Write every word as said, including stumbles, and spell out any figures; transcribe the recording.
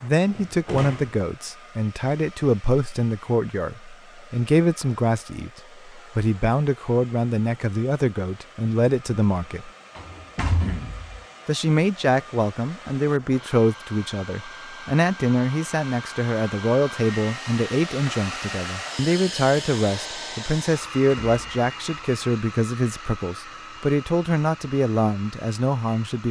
Then he took one of the goats and tied it to a post in the courtyard and gave it some grass to eat, but he bound a cord round the neck of the other goat and led it to the market. So she made Jack welcome, and they were betrothed to each other. And at dinner he sat next to her at the royal table, and they ate and drank together. When they retired to rest, the princess feared lest Jack should kiss her because of his prickles, but he told her not to be alarmed, as no harm should be